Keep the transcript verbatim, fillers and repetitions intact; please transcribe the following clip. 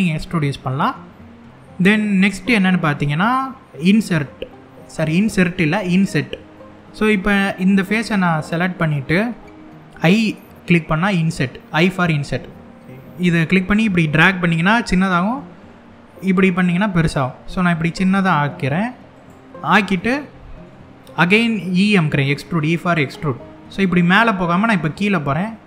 நீங்கள் extrude use பண்ணலாம். Then next என்னென்னு பார்த்தீங்கன்னா இன்செர்ட் சாரி இன்செர்ட் இல்லை இன்செட். ஸோ இப்போ இந்த ஃபேஸை நான் செலக்ட் பண்ணிவிட்டு ஐ கிளிக் பண்ணால் இன்செட், ஐ ஃபார் இன்செட். இதை கிளிக் பண்ணி இப்படி ட்ராக் பண்ணிங்கன்னா சின்னதாகும், இப்படி பண்ணிங்கன்னா பெருசாகும். ஸோ நான் இப்படி சின்னதாக ஆக்கிறேன். ஆக்கிட்டு again E அமுக்கிறேன், extrude, E for extrude. So இப்படி மேலே போகாமல் நான் இப்போ கீழே போகிறேன்.